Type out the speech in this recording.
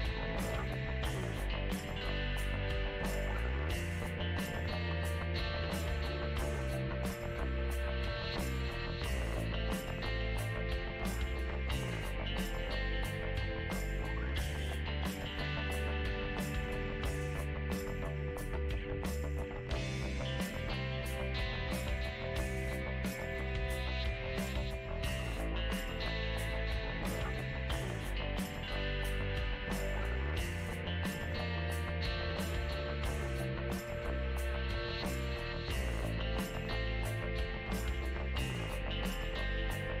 (no speech)